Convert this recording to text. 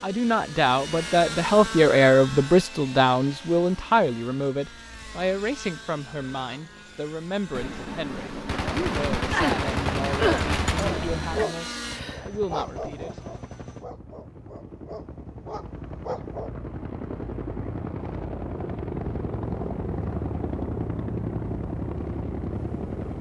I do not doubt but that the healthier air of the Bristol Downs will entirely remove it, by erasing from her mind the remembrance of Henry. You know the sad ending already. Your happiness. I will not repeat it.